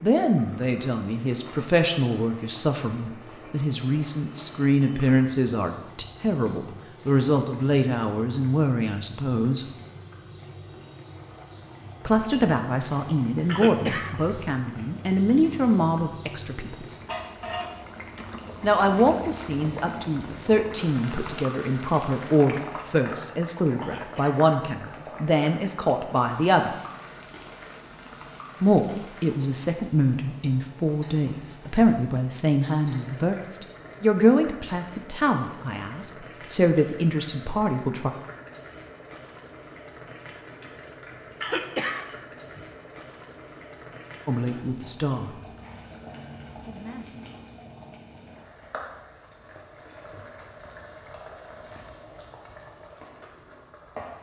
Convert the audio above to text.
Then, they tell me, his professional work is suffering, that his recent screen appearances are terrible, the result of late hours and worry, I suppose. Clustered about, I saw Enid and Gordon, both cameramen, and a miniature mob of extra people. Now, I want the scenes up to 13 put together in proper order, first as photographed by one camera, then as caught by the other. More, it was a second murder in 4 days, apparently by the same hand as the first. You're going to plant the tower, I asked, so that the interested party will try. Formulate with the star.